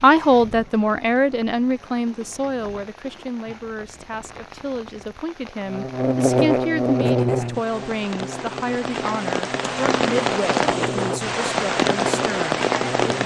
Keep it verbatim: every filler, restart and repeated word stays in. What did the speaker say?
I hold that the more arid and unreclaimed the soil where the Christian laborer's task of tillage is appointed him, the scantier the meed his toil brings, the higher the honor. Midway between superstructure and stern,